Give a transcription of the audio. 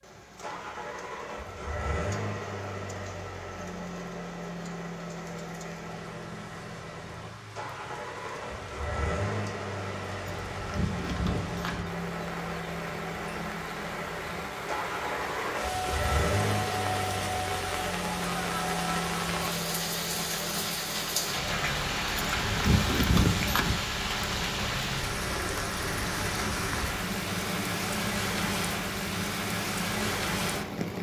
(no speech)